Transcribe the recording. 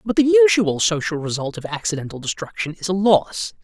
But the usual social result of accidental destruction is a loss.